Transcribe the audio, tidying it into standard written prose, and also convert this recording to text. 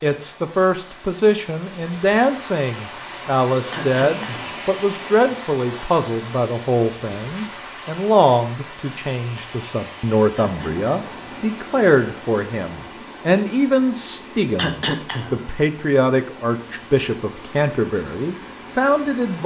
It's the first position in dancing, Alice said, but was dreadfully puzzled by the whole thing, and longed to change the subject. Northumbria declared for him, and even Stigand, the patriotic Archbishop of Canterbury, found it